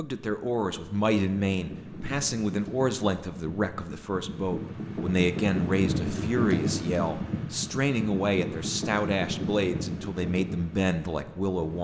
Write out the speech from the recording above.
tugged at their oars with might and main, passing within oar's length of the wreck of the first boat, when they again raised a furious yell, straining away at their stout ash blades until they made them bend like willow wands.